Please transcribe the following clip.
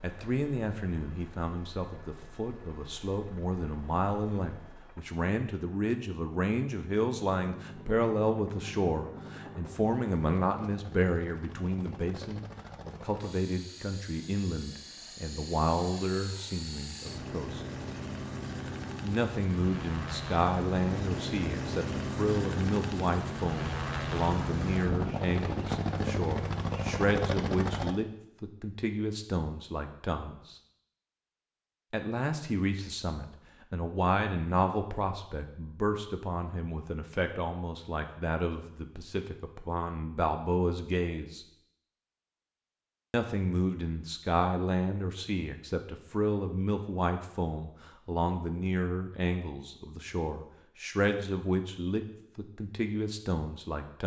At 3 in the afternoon he found himself at the foot of a slope more than a mile in length, which ran to the ridge of a range of hills lying parallel with the shore, and forming a monotonous barrier between the basin of cultivated country inland and the wilder scenery of the coast. Nothing moved in sky, land, or sea except a frill of milk-white foam along the nearer angles of the shore, shreds of which licked the contiguous stones like tongues. At last he reached the summit, and a wide and novel prospect burst upon him with an effect almost like that of the Pacific upon Balboa's gaze. Nothing moved in sky, land, or sea except a frill of milk-white foam along the nearer angles of the shore, shreds of which licked the contiguous stones like tongues.